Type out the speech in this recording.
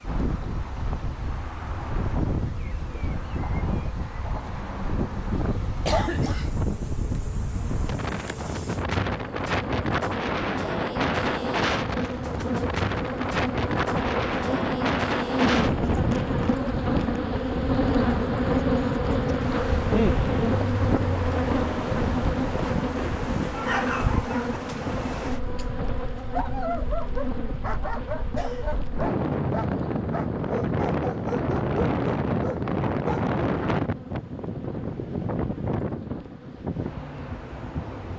(no speech)